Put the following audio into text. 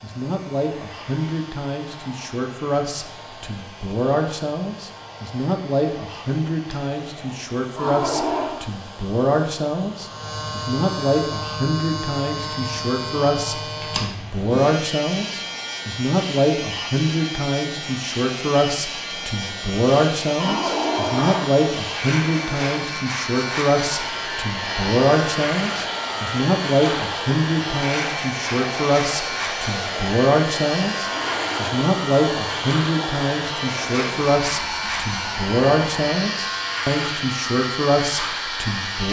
Is not life 100 times too short for us to bore ourselves? Is not life 100 times too short for us to bore ourselves? Is not life 100 times too short for us to bore ourselves? Is not life 100 times too short for us to bore ourselves? Is not life 100 times too short for us to bore ourselves? Is not life 100 times too short for us to bore ourselves? Is not life 100 times too short for us to bore ourselves? Times too short for us to bore